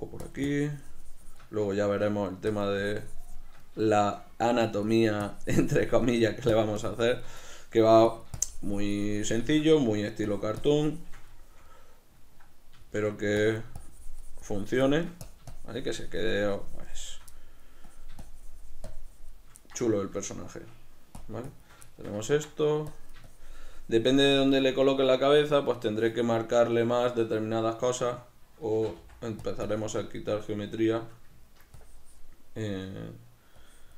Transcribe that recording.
por aquí. Luego ya veremos el tema de la anatomía, entre comillas, que le vamos a hacer, que va muy sencillo, muy estilo cartoon. Espero que funcione, ¿vale? Que se quede pues chulo el personaje, ¿vale? Tenemos esto. Depende de dónde le coloque la cabeza, pues tendré que marcarle más determinadas cosas o empezaremos a quitar geometría